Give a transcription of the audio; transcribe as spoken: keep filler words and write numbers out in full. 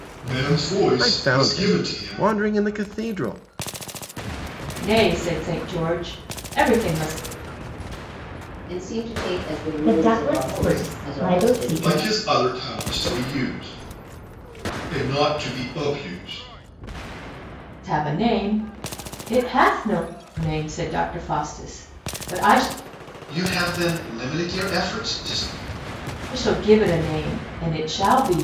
Man's voice I found him, him, wandering in the cathedral. Nay, said Saint George. Everything must... It seemed to take as the rules of our voice as our voice. Like his other talents to be used, and not to be abused. Have a name? It hath no name, said Doctor Faustus. But I sh You have then limited your efforts to... I shall give it a name, and it shall be